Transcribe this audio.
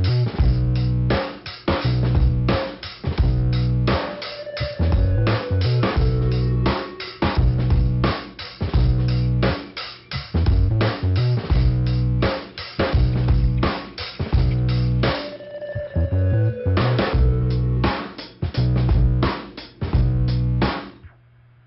(no speech)